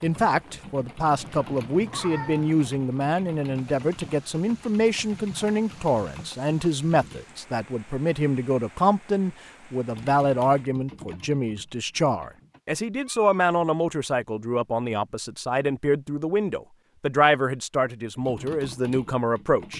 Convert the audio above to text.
In fact, for the past couple of weeks he had been using the man in an endeavor to get some information concerning Torrance and his methods that would permit him to go to Compton with a valid argument for Jimmy's discharge. As he did so, a man on a motorcycle drew up on the opposite side and peered through the window. The driver had started his motor as the newcomer approached.